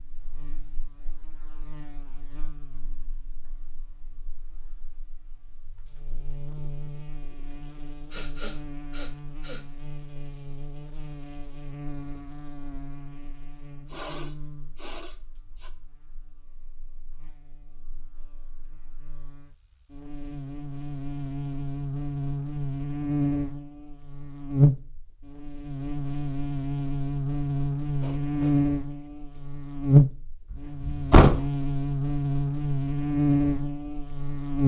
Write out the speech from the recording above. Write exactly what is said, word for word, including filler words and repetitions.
(no speech)